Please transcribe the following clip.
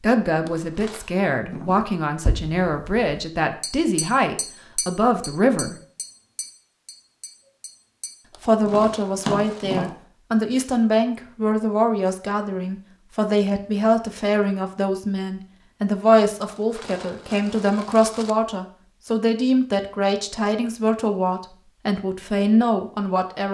Gub-Gub was a bit scared, walking on such a narrow bridge at that dizzy height above the river. For the water was wide there. On the eastern bank were the warriors gathering, for they had beheld the faring of those men, and the voice of Wolf-Kettle came to them across the water, so they deemed that great tidings were toward, and would fain know on what errand